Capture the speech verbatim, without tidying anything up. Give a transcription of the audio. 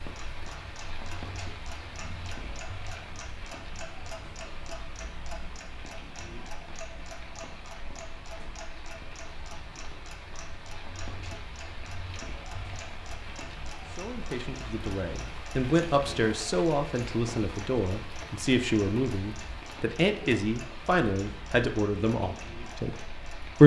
So impatient of the delay, and went upstairs so often to listen at the door and see if she were moving, that Aunt Izzie finally had to order them all.